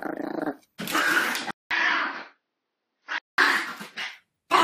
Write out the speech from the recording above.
(no speech)